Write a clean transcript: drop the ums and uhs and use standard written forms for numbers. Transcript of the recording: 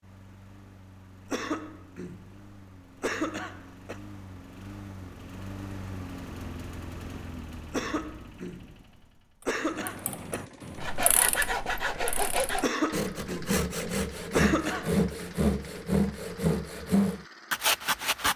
(no speech)